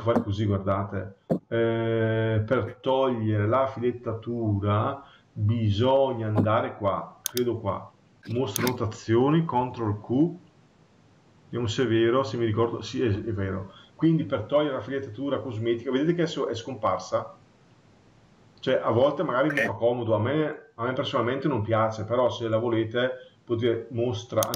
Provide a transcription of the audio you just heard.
fate così, guardate, per togliere la filettatura bisogna andare qua, credo qua, mostra notazioni, CTRL Q, vediamo se è vero, se mi ricordo, sì, è vero. Quindi per togliere la filettatura cosmetica, vedete che adesso è scomparsa? Cioè a volte magari mi fa comodo, a me personalmente non piace, però se la volete potete mostrare,